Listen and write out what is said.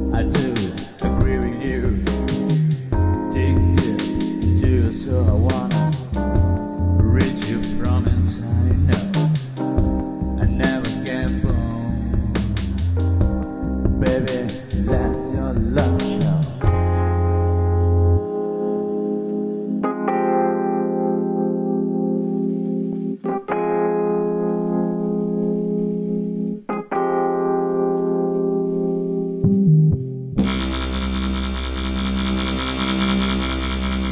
I do agree with you. Dig deep into your soul, I wanna reach you from inside. No, I never get bored. Baby, let your love show.